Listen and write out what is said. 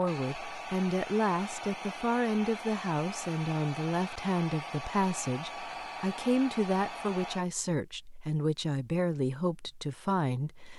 forward, and at last, at the far end of the house and on the left hand of the passage, I came to that for which I searched, and which I barely hoped to find,